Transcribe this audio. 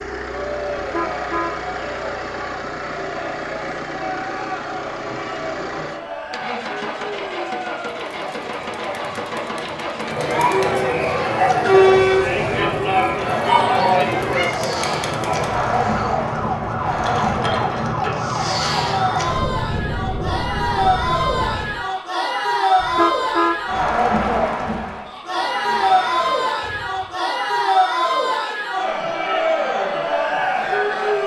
(no speech)